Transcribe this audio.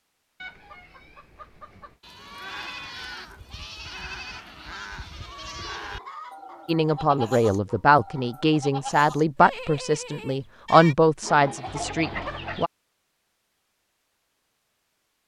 Leaning upon the rail of the balcony, gazing sadly but persistently on both sides of the street.